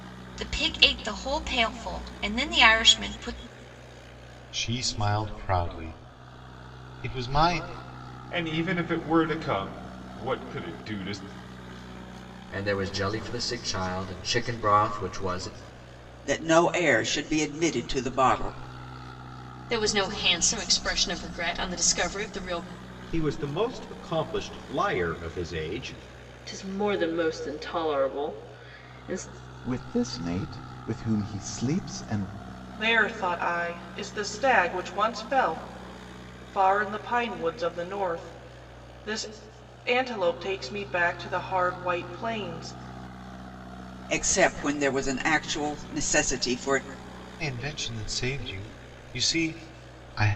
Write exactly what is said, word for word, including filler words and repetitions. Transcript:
The pig ate the whole pailful, and then the Irishman put... She smiled proudly. It was mine. And even if it were to come, what could it do to... And there was jelly for the sick child, and chicken broth, which was... that no air should be admitted to the bottle. There was no handsome expression of regret on the discovery of the real... He was the most accomplished liar of his age. 'Tis more than most intolerable. It's... With this mate, with whom he sleeps and... There, thought I, is the stag which once fell, far in the pine woods of the north. This antelope takes me back to the hard white plains. Except when there was an actual necessity for it. The invention that saved you. You see, I...